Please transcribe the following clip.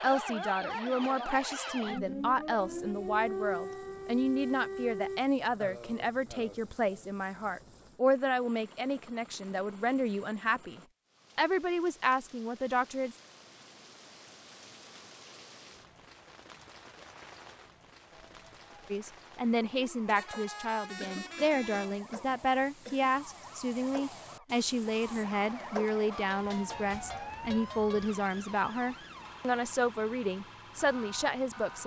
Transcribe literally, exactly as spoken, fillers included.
Elsie, daughter, you are more precious to me than aught else in the wide world, and you need not fear that any other can ever take your place in my heart, or that I will make any connection that would render you unhappy." Everybody was asking what the doctor had said, and then hastened back to his child again. "There, darling, is that better?" he asked, soothingly, as she laid her head wearily down on his breast, and he folded his arms about her. On a sofa reading, suddenly shut his books